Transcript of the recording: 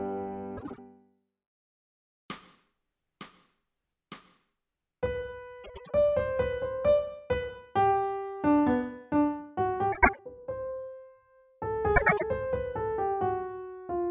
(no speech)